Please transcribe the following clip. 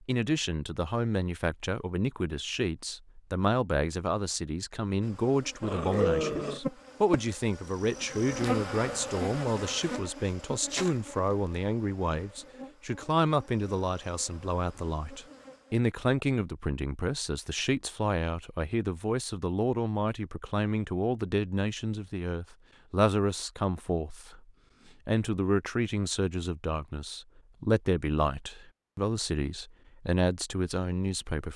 In addition to the home manufacture of iniquitous sheets, the mailbags of other cities come in gorged with abominations. What would you think of a wretch who, during a great storm, while the ship was being tossed to and fro on the angry waves, should climb up into the lighthouse and blow out the light? In the clanking of the printing press, as the sheets fly out, I hear the voice of the Lord Almighty proclaiming to all the dead nations of the earth, Lazarus, come forth, and to the retreating surges of darkness, let there be light. Of other cities, and adds to its own newspaper